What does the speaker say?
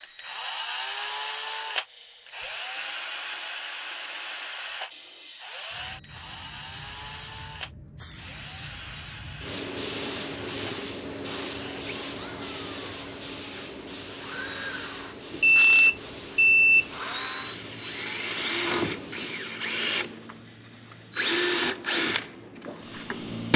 (no speech)